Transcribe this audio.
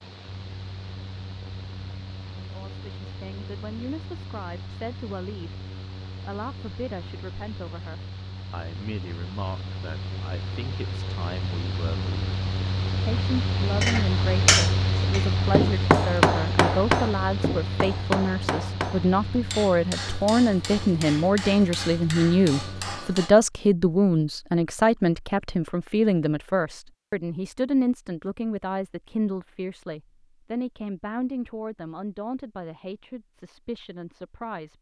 Auspicious king, that when Yunus the scribe said to Walid, Allah forbid I should repent over her. I merely remarked that I think it's time we were moving. Patient, loving and grateful, it was a pleasure to serve her, and both the lads were faithful nurses, but not before it had torn and bitten him more dangerously than he knew, for the dusk hid the wounds, and excitement kept him from feeling them at first. He stood an instant looking with eyes that kindled fiercely. Then he came bounding toward them, undaunted by the hatred, suspicion and surprise